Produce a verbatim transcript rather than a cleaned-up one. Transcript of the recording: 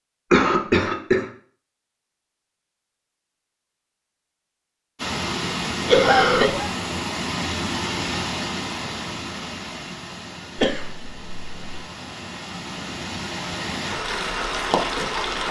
(no speech)